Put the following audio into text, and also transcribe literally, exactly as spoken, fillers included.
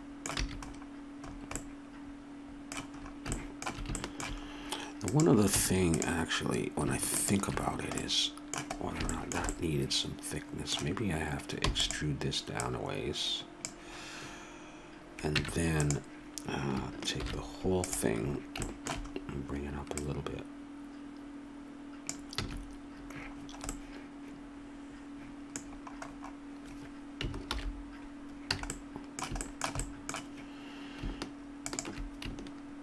One other thing, actually, when I think about it, is whether or not that needed some thickness. Maybe I have to extrude this down a ways. And then uh, take the whole thing and bring it up a little bit.